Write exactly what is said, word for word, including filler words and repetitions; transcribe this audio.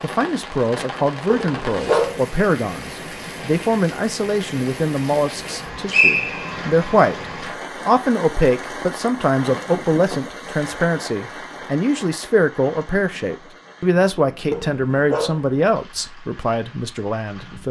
The finest pearls are called virgin pearls, or paragons. They form in isolation within the mollusk's tissue. They're white, often opaque, but sometimes of opalescent transparency, and usually spherical or pear-shaped. Maybe that's why Kate Tender married somebody else, replied Mister Land.